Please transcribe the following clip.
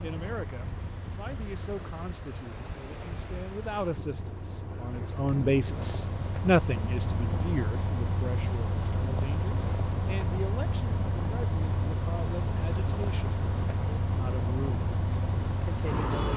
In America, society is so constituted that it can stand without assistance on its own basis. Nothing is to be feared from the pressure of external dangers, and the election of a president is a cause of agitation, not of ruin. Continue, Billy.